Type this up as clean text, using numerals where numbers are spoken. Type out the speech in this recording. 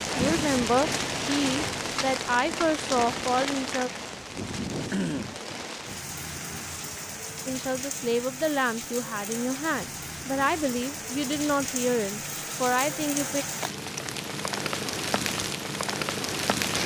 You remember he that I first saw fall himself the slave of the lamp you had in your hand. But I believe you did not hear him, for I think you picked